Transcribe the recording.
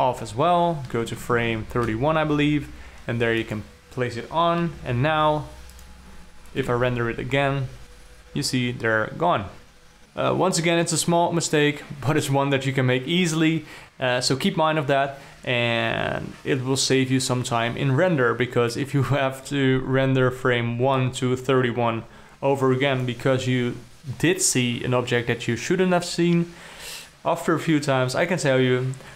off as well. Go to frame 31, I believe, and there you can place it on. And now, if I render it again, you see they're gone. Once again, it's a small mistake, but it's one that you can make easily. So keep mind of that, and it will save you some time in render, because if you have to render frame 1 to 31 over again because you did see an object that you shouldn't have seen, after a few times, I can tell you